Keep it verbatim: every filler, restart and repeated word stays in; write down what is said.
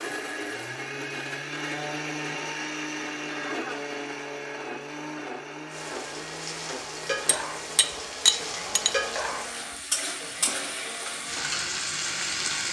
(no speech)